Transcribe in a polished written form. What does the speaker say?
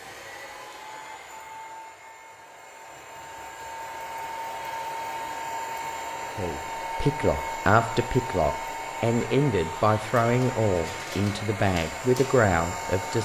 Picklock after picklock, and ended by throwing all into the bag with a growl of